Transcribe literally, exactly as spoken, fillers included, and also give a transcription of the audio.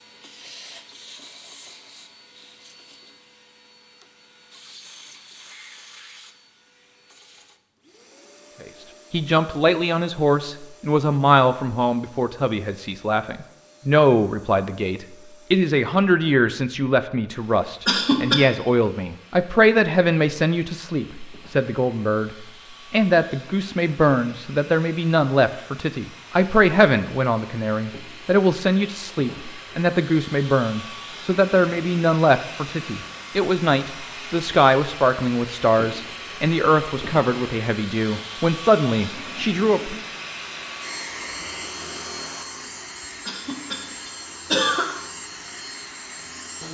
He jumped lightly on his horse, and was a mile from home before Tubby had ceased laughing. "No," replied the Gate, "it is a hundred years since you left me to rust, and he has oiled me." "I pray that heaven may send you to sleep," said the golden bird, "and that the goose may burn so that there may be none left for Titty." "I pray heaven," went on the Canary, "that it will send you to sleep, and that the goose may burn so that there may be none left for Titty." It was night, the sky was sparkling with stars, and the earth was covered with a heavy dew, when suddenly she drew up